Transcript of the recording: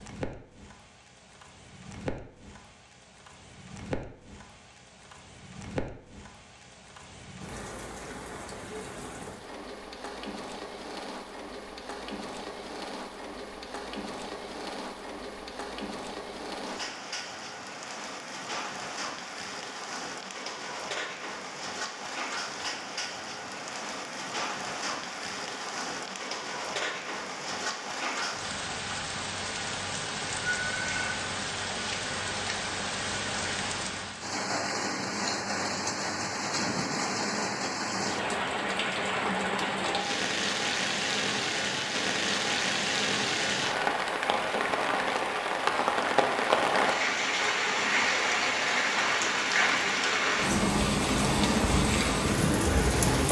(no speech)